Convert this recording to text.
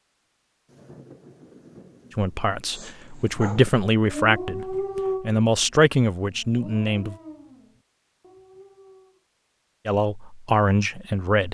parts, which were differently refracted, and the most striking of which Newton named yellow, orange, and red.